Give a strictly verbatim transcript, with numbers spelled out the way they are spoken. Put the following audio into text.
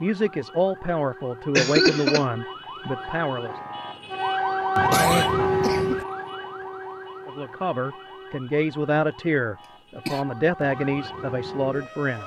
Music is all-powerful to awaken the one, but powerless. Of Le Cauber can gaze without a tear upon the death agonies of a slaughtered friend.